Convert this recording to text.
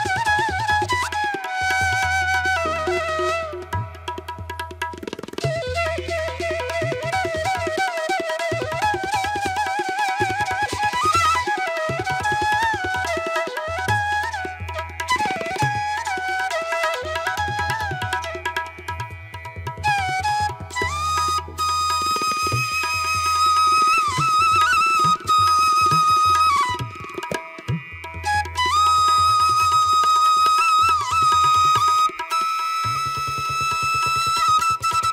(no speech)